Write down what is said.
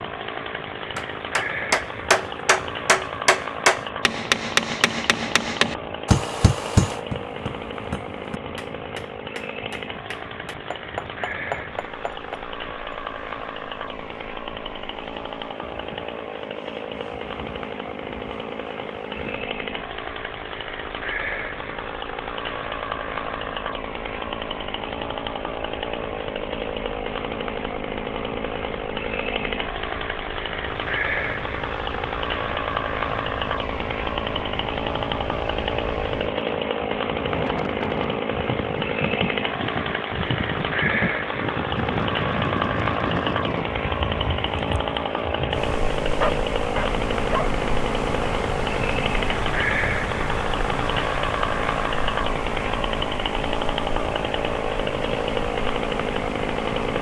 (no speech)